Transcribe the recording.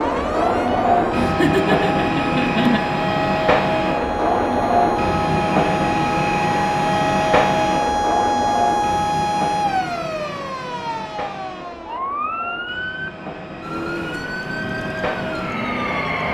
(no speech)